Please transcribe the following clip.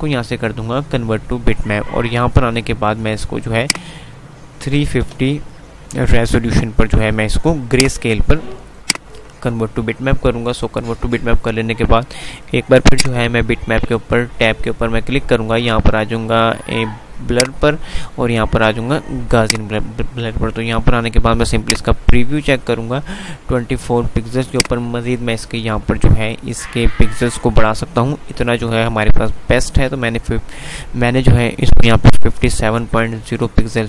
को यहाँ से कर दूंगा कन्वर्ट टू बिटमैप और यहाँ पर आने के बाद मैं इसको जो है 350 रेजोल्यूशन पर जो है मैं इसको ग्रे स्केल पर कन्वर्ट टू बिटमैप करूँगा। सो कन्वर्ट टू बिटमैप कर लेने के बाद एक बार फिर जो है मैं बिटमैप के ऊपर टैब के ऊपर मैं क्लिक करूँगा, यहाँ पर आ जाऊँगा ब्लर पर और यहाँ पर आ जाऊँगा गाजियन ब्लर पर। तो यहाँ पर आने के बाद मैं सिंपली इसका प्रीव्यू चेक करूँगा 24 पिक्सल्स के ऊपर। मज़ीद मैं इसके यहाँ पर जो है इसके पिक्सल्स को बढ़ा सकता हूँ, इतना जो है हमारे पास बेस्ट है। तो मैंने जो है इसको यहाँ पर 57.0 पिक्सल